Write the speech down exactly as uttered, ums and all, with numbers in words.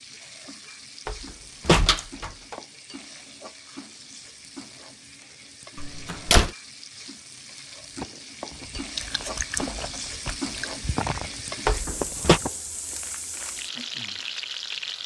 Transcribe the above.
(no speech)